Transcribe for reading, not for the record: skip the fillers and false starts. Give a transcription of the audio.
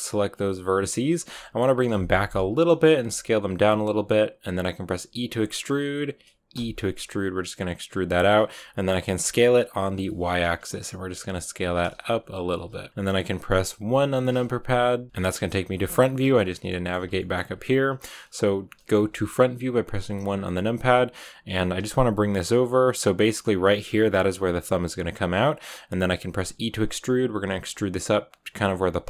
select those vertices. I want to bring them back a little bit and scale them down a little bit, and then I can press E to extrude. E to extrude, we're just going to extrude that out, and then I can scale it on the y-axis, and we're just going to scale that up a little bit. And then I can press 1 on the number pad, and that's going to take me to front view. I just need to navigate back up here. So go to front view by pressing 1 on the numpad, and I just want to bring this over. So basically right here, that is where the thumb is going to come out, and then I can press E to extrude. We're going to extrude this up kind of where the